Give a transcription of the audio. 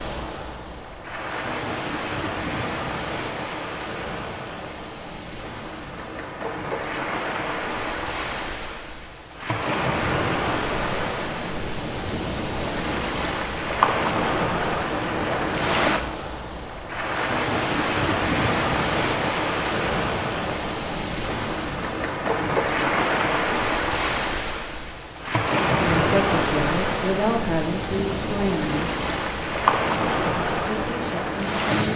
Without having to explain.